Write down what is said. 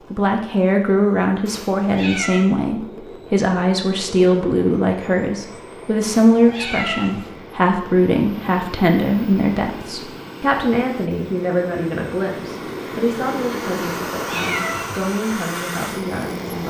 Black hair grew around his forehead in the same way. His eyes were steel blue like hers, with a similar expression, half brooding, half tender in their depths. Captain Anthony he never got even a glimpse, but he saw the presence of the time, going and coming about the yard and